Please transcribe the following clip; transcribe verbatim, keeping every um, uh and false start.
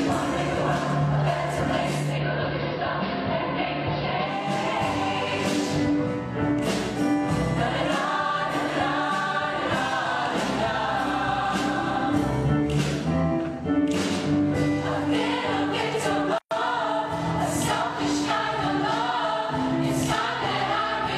(no speech)